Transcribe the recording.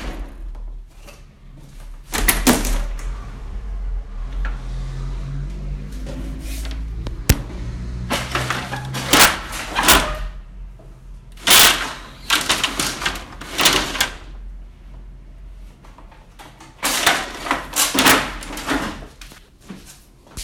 (no speech)